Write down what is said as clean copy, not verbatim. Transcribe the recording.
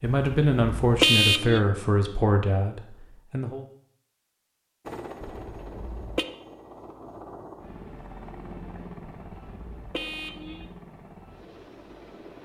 It might have been an unfortunate affair for his poor dad, and the whole...